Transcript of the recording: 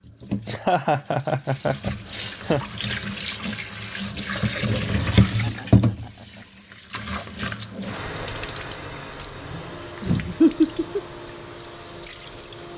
(no speech)